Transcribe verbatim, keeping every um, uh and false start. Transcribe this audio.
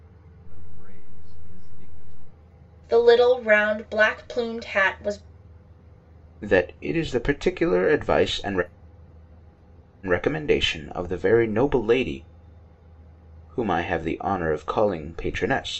but braves his dignity. The little round black plumed hat was that it is the particular advice and re recommendation of the very noble lady whom I have the honour of calling patroness.